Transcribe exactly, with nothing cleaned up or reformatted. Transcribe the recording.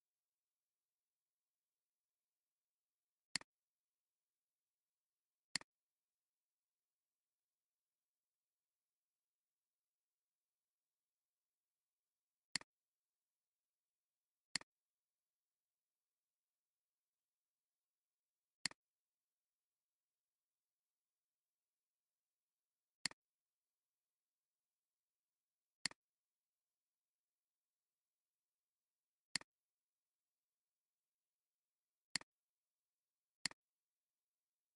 (no speech)